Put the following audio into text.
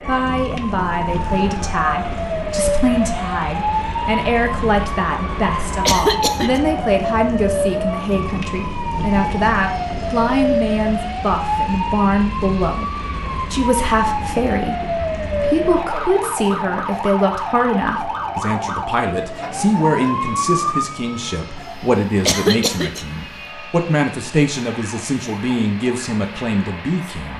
By and by, they played tag, just plain tag, and Eric liked that best of all. Then they played hide-and-go-seek in the hay country, and after that, blind man's buff in the barn below. She was half fairy. People could see her if they looked hard enough. Answered the pilot, see wherein consists his kingship, what it is that makes him a king. What manifestation of his essential being gives him a claim to be king?